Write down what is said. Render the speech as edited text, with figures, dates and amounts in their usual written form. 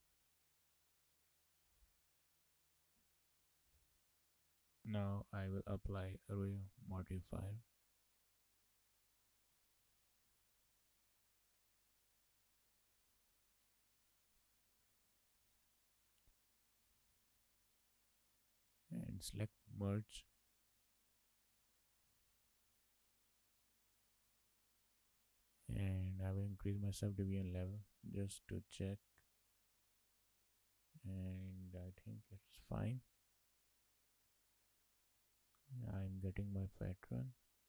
Now I will apply Array modifier. And select merge. And I will increase my subdivision level just to check, and I think it's fine. I'm getting my pattern.